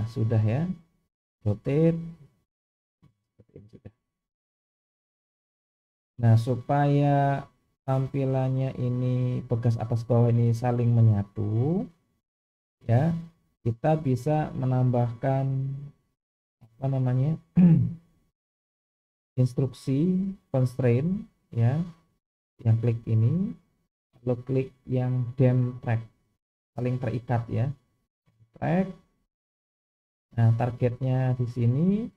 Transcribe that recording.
sudah ya, rotate seperti ini sudah. Nah, supaya tampilannya ini pegas atas bawah ini saling menyatu ya, kita bisa menambahkan apa namanya instruksi constraint ya, yang klik ini lalu klik yang damp track, saling terikat ya, track. Nah, targetnya di sini